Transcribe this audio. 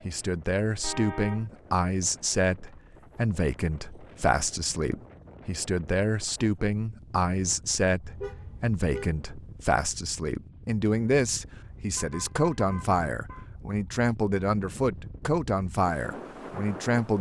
He stood there, stooping, eyes set and vacant, fast asleep. He stood there, stooping, eyes set and vacant, fast asleep. In doing this, he set his coat on fire. When he trampled it underfoot, coat on fire. When he trampled